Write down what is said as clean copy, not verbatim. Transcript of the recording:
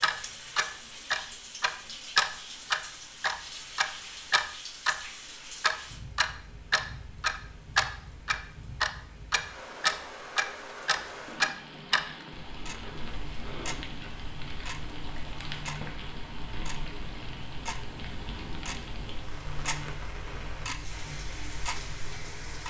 (no speech)